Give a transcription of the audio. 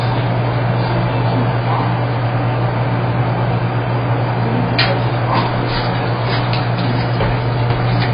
(no speech)